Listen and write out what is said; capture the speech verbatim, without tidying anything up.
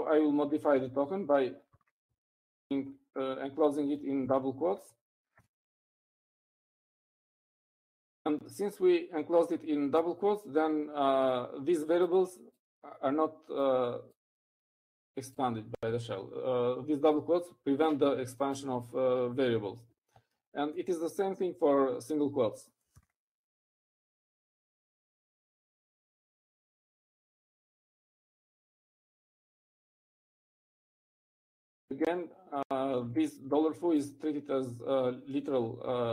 I will modify the token by in, uh, enclosing it in double quotes. And since we enclosed it in double quotes, then uh, these variables are not uh, expanded by the shell. Uh, these double quotes prevent the expansion of uh, variables. And it is the same thing for single quotes. Again, uh, this dollar foo is treated as a literal